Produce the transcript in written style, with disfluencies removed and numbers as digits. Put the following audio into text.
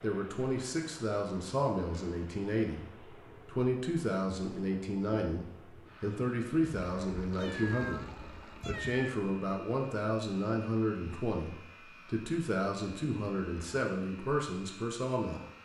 There were 26,000 sawmills in 1880, 22,000 in 1890, and 33,000 in 1900, a change from about 1,920 to 2,270 persons per sawmill.